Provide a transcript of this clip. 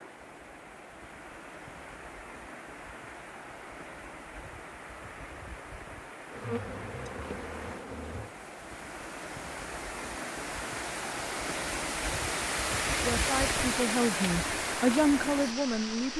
Where 5 people held me. A young colored woman leaping